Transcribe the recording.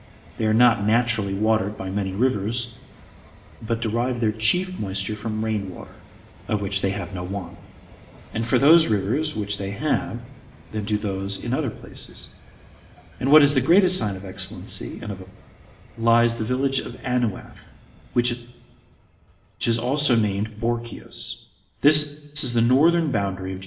They are not naturally watered by many rivers, but derive their chief moisture from rainwater, of which they have no want. And for those rivers which they have, then do those in other places. And what is the greatest sign of excellency and of lies the village of Anuath, which is also named Borkios. This is the northern boundary of